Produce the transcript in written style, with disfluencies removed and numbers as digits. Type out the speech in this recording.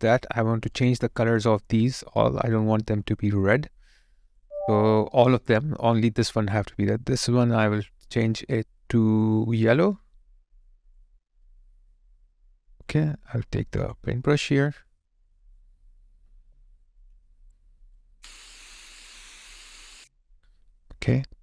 that, I want to change the colors of these all. I don't want them to be red. So all of them, only this one have to be red. This one I will change it to yellow. Okay, I'll take the paintbrush here. Okay,